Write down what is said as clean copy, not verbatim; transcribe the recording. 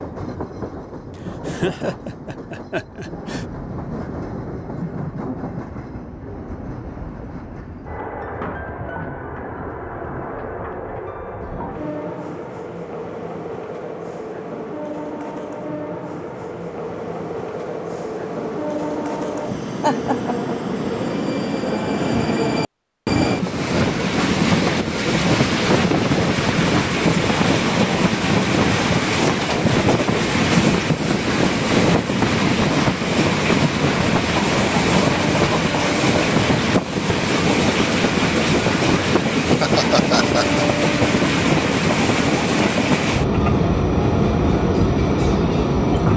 (no speech)